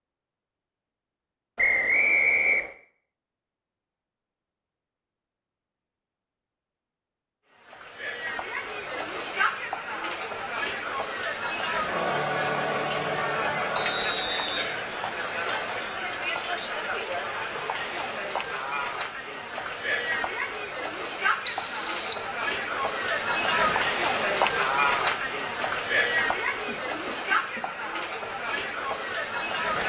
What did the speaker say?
(no speech)